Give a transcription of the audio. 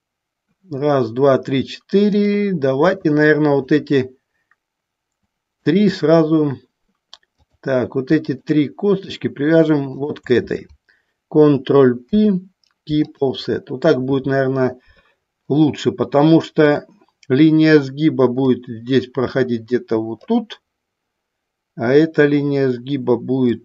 Раз, два, три, 4. Давайте, наверное, вот эти 3 сразу. Так, вот эти 3 косточки привяжем вот к этой. Ctrl-P, Keep Offset. Вот так будет, наверное, лучше, потому что линия сгиба будет здесь проходить где-то вот тут. А эта линия сгиба будет